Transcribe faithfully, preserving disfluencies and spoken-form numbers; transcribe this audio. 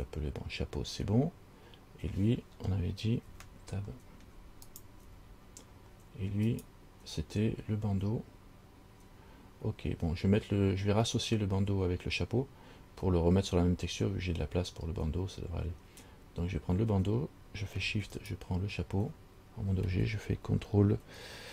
appeler bon chapeau, c'est bon. Et lui, on avait dit tab. Et lui, c'était le bandeau. Ok, bon, je vais mettre le, je vais rassocier le bandeau avec le chapeau pour le remettre sur la même texture, vu que j'ai de la place pour le bandeau, ça devrait aller. Donc je vais prendre le bandeau, je fais Shift, je prends le chapeau, en mode objet, je fais contrôle